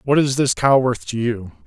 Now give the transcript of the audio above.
What is this cow worth to you?